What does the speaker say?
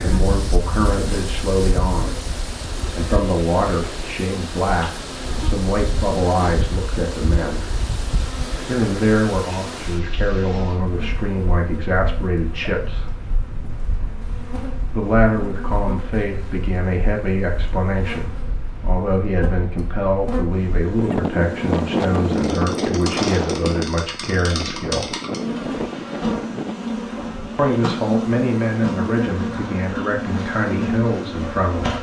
The mournful current moves slowly on, and from the water, shamed black, some white bubble eyes looked at the men. Here and there were officers carried along on the stream like exasperated chips. The latter, with calm faith, began a heavy explanation, although he had been compelled to leave a little protection of stones and dirt to which he had devoted much care and skill. During this halt, many men in the regiment began erecting tiny hills in front of them.